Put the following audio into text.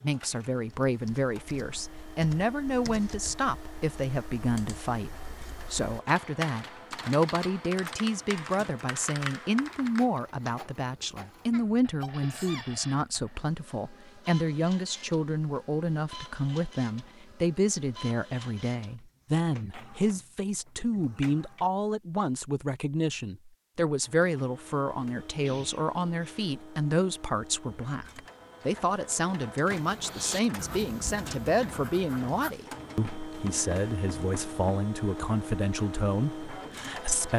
Minks are very brave and very fierce, and never know when to stop if they have begun to fight. So after that, nobody dared tease Big Brother by saying anything more about The Bachelor. In the winter, when food was not so plentiful, and their youngest children were old enough to come with them, they visited there every day. Then, his face too beamed all at once with recognition. There was very little fur on their tails or on their feet, and those parts were black. They thought it sounded very much the same as being sent to bed for being naughty, he said, his voice falling to a confidential tone.